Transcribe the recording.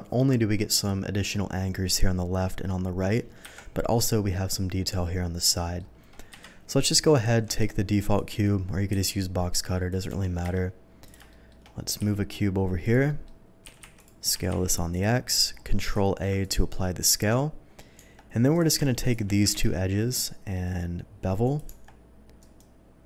only do we get some additional anchors here on the left and on the right, but also we have some detail here on the side. So let's just go ahead, take the default cube, or you could just use box cutter, doesn't really matter. Let's move a cube over here, scale this on the X, Control A to apply the scale, and then we're just going to take these two edges and bevel,